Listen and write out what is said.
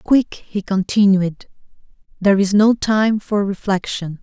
Quick, he continued. There is no time for reflection.